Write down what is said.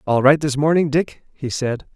"All right this morning, Dick?" he said.